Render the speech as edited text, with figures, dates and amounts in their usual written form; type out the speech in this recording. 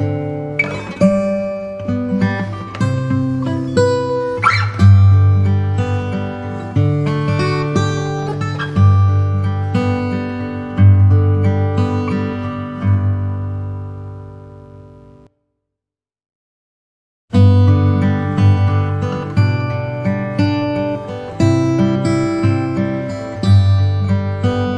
(no speech)